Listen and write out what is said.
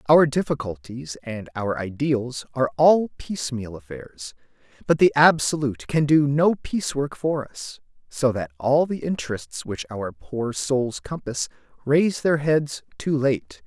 Our difficulties and our ideals are all piecemeal affairs, but the Absolute can do no piecework for us, so that all the interests which our poor souls compass raise their heads too late,